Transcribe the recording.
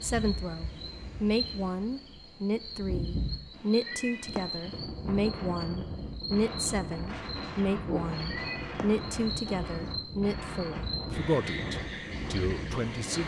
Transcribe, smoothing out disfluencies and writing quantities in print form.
7th row, make 1, knit 3, knit 2 together, make 1, knit 7, make 1, knit 2 together, knit 4. Forgot it till 26.